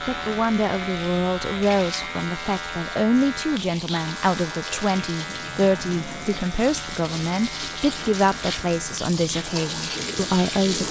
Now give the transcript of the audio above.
But the wonder of the world arose from the fact that only 2 gentlemen out of the 20, 30 who composed the government did give up their places on this occasion. I owe the